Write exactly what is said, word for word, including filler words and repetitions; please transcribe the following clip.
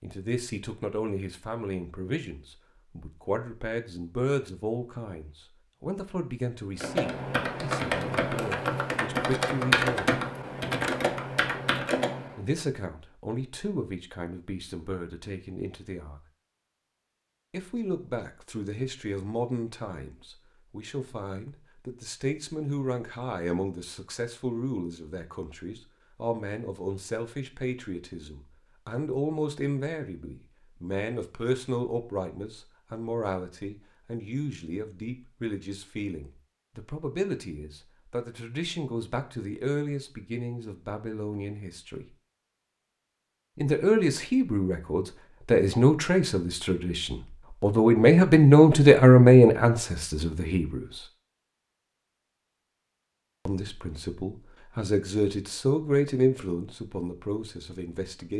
Into this he took not only his family and provisions, but quadrupeds and birds of all kinds. When the flood began to recede, he sent out the bird, which quickly returned. In this account, only two of each kind of beast and bird are taken into the ark. If we look back through the history of modern times, we shall find that the statesmen who rank high among the successful rulers of their countries are men of unselfish patriotism, and almost invariably men of personal uprightness and morality, and usually of deep religious feeling. The probability is that the tradition goes back to the earliest beginnings of Babylonian history. In the earliest Hebrew records, there is no trace of this tradition, although it may have been known to the Aramaean ancestors of the Hebrews. This principle has exerted so great an influence upon the process of investigation